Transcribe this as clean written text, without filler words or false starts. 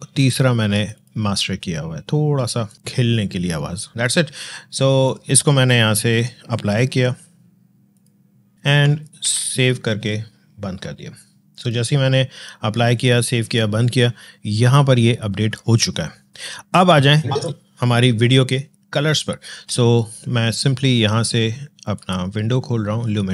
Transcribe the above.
तीसरा मैंने मास्टर किया हुआ है, थोड़ा सा खिलने के लिए आवाज़। That's it. सो इसको मैंने यहाँ से अप्लाई किया एंड सेव करके बंद कर दिया। सो जैसे ही मैंने अप्लाई किया, सेव किया, बंद किया, यहाँ पर ये अपडेट हो चुका है। अब आ जाएं हमारी वीडियो के कलर्स पर। सो मैं सिंपली यहाँ से अपना विंडो खोल रहा हूँ,